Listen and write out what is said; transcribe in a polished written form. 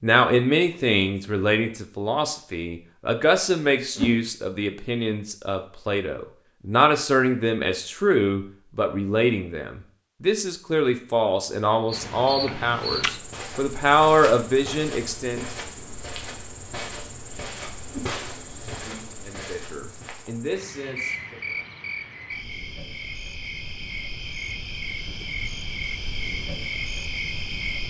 Now, in many things relating to philosophy, Augustine makes use of the opinions of Plato, not asserting them as true, but relating them. This is clearly false in almost all the powers, for the power of vision extends and vigor. In this sense,